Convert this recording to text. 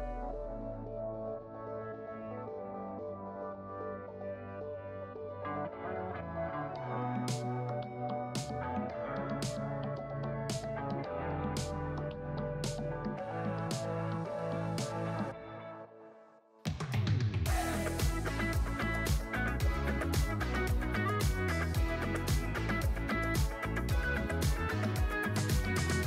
(no speech)